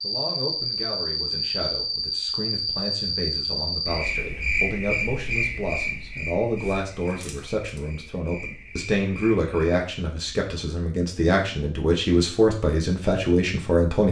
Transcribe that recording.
The long open gallery was in shadow, with its screen of plants and vases along the balustrade, holding up motionless blossoms, and all the glass doors of reception rooms thrown open. Disdain grew like a reaction of his skepticism against the action into which he was forced by his infatuation for Antonia.